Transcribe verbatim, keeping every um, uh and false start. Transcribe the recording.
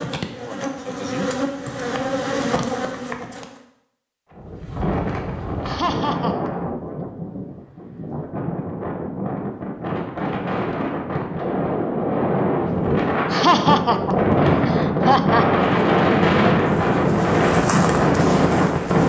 Hola, ¿me escuchas bien?